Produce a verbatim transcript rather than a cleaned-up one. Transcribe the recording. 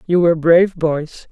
You were brave, boys.